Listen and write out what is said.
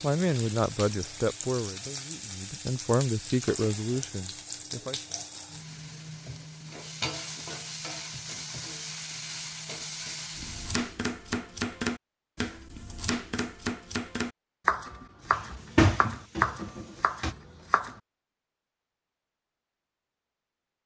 My man would not budge a step forward. They mutinied and formed a secret resolution.